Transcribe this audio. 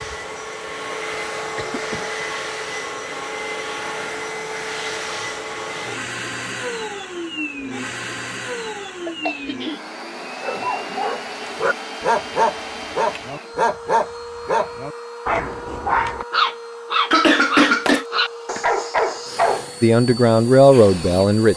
The Underground Railroad bell in Richmond.